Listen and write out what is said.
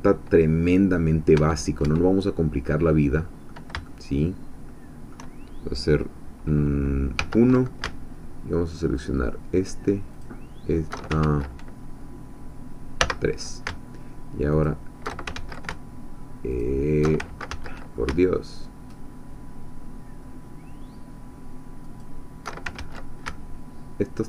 Está tremendamente básico, no nos vamos a complicar la vida, ¿sí? Va a ser 1 y vamos a seleccionar 3 y ahora por Dios, esto